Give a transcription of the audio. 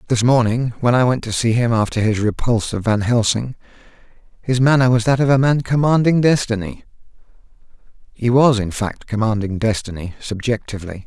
This morning, when I went to see him after his repulse of Van Helsing, his manner was that of a man commanding destiny. He was, in fact, commanding destiny, subjectively.